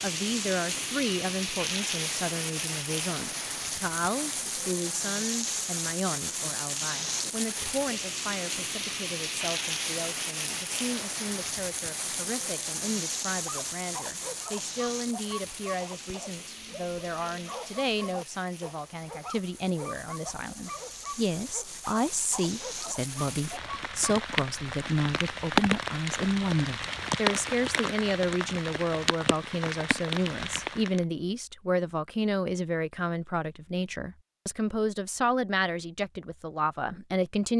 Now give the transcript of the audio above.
Of these, there are 3 of importance in the southern region of Luzon: Taal, Bulusan, and Mayon, or Albay. When the torrent of fire precipitated itself into the ocean, the scene assumed a character of terrific and indescribable grandeur. They still indeed appear as if recent, though there are today no signs of volcanic activity anywhere on this island. Yes, I see, said Bobby, so crossly that Margaret opened her eyes in wonder. There is scarcely any other region in the world where volcanoes are so numerous, even in the East, where the volcano is a very common product of nature. It was composed of solid matters ejected with the lava, and it continues